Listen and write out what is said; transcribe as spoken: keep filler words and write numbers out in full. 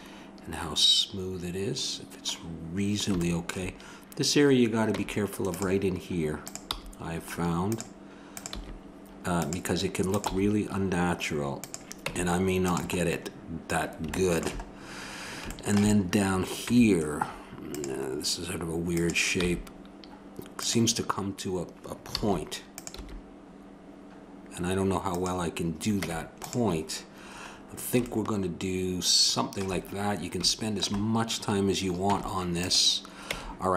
and how smooth it is, if it's reasonably okay. This area you got to be careful of right in here, I've found, uh, because it can look really unnatural and I may not get it that good. And then down here, uh, this is sort of a weird shape, it seems to come to a, a point, and I don't know how well I can do that point. I think we're going to do something like that. You can spend as much time as you want on this.